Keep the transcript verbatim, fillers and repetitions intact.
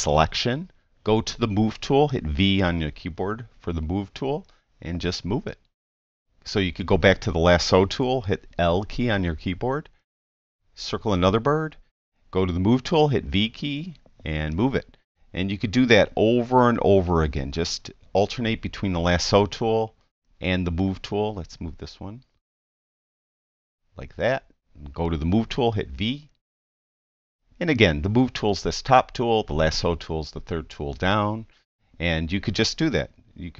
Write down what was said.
selection, go to the Move tool, hit V on your keyboard for the Move tool, and just move it. So you could go back to the Lasso tool, hit L key on your keyboard, circle another bird, go to the Move tool, hit V key, and move it. And you could do that over and over again. Just alternate between the Lasso tool and the Move tool. Let's move this one like that. Go to the Move tool, hit V. And again, the Move tool is this top tool, the Lasso tool is the third tool down. And you could just do that. You could